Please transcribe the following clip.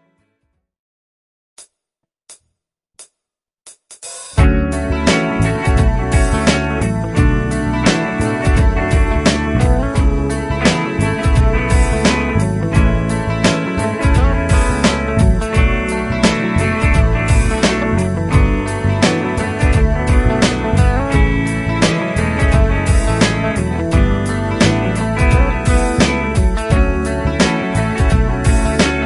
(no speech)